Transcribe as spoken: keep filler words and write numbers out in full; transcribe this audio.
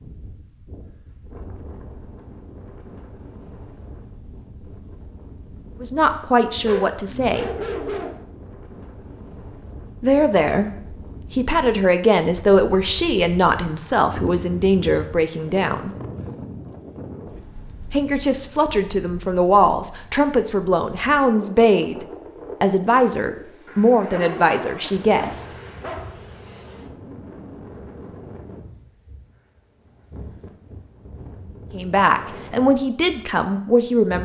Was not quite sure what to say. There, there. He patted her again as though it were she and not himself who was in danger of breaking down. Handkerchiefs fluttered to them from the walls, trumpets were blown, hounds bayed. As advisor, more than advisor, she guessed. Came back, and when he did come, would he remember